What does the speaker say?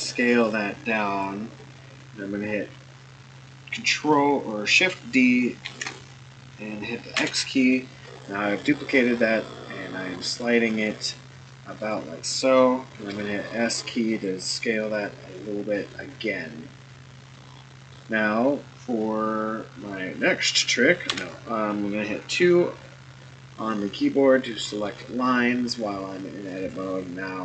scale that down. I'm going to hit Control or Shift D and hit the X key. Now I've duplicated that and I'm sliding it about like so. And I'm going to hit S key to scale that a little bit again. Now for my next trick, I'm going to hit 2 on the keyboard to select lines while I'm in edit mode now.